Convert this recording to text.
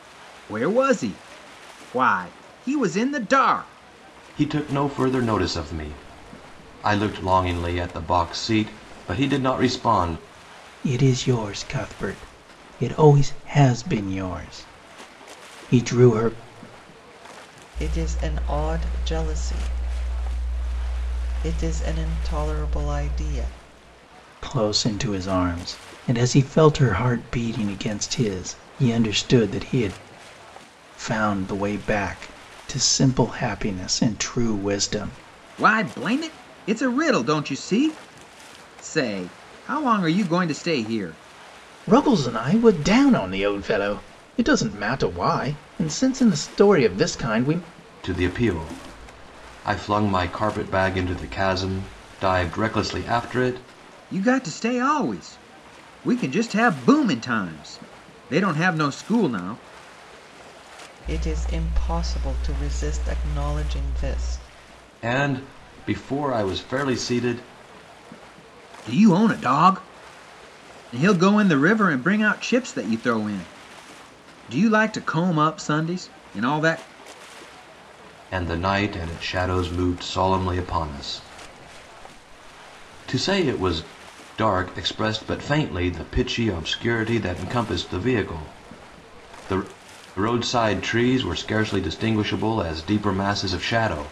Where was he? Why, he was in the dark. He took no further notice of me. I looked longingly at the box seat, but he did not respond. It is yours, Cuthbert. It always has been yours. He drew her. It is an odd jealousy. It is an intolerable idea. Close into his arms, and as he felt her heart beating against his, he understood that he had found the way back to simple happiness and true wisdom. Why, blame it, it's a riddle, don't you see? Say, how long are you going to stay here? Ruggles and I were down on the old fellow. It doesn't matter why, and since in a story of this kind we... To the appeal. I flung my carpet bag into the chasm, dived recklessly after it. You got to stay always. We can just have booming times. They don't have no school now. It is impossible to resist acknowledging this. And before I was fairly seated... Do you own a dog? And he'll go in the river and bring out chips that you throw in. Do you like to comb up Sundays and all that? And the night and its shadows moved solemnly upon us. To say it was dark expressed but faintly the pitchy obscurity that encompassed the vehicle. The roadside trees were scarcely distinguishable as deeper masses of shadow.